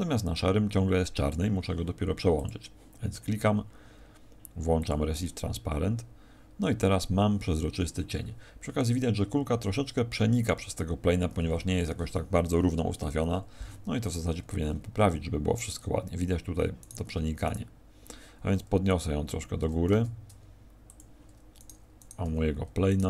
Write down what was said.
natomiast na szarym ciągle jest czarny i muszę go dopiero przełączyć. Więc klikam, włączam Receive Transparent, no i teraz mam przezroczysty cień. Przy okazji widać, że kulka troszeczkę przenika przez tego plane'a, ponieważ nie jest jakoś tak bardzo równo ustawiona, no i to w zasadzie powinienem poprawić, żeby było wszystko ładnie. Widać tutaj to przenikanie. A więc podniosę ją troszkę do góry, a mojego plane'a